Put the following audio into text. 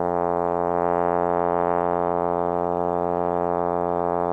(no speech)